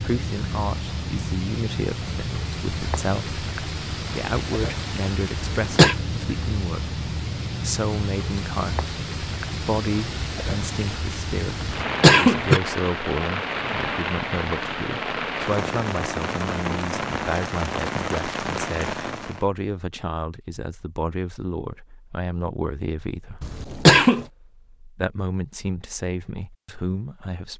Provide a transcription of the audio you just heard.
Truth in art is the unity of things with itself, the outward rendered expressive fleeting word, the soul made incarnate, body instinct with spirit. This blow so appalling, I did not know what to do, so I flung myself on my knees and bowed my head and wept and said, the body of a child is as the body of the Lord, I am not worthy of either. That moment seemed to save me, of whom I have spoken.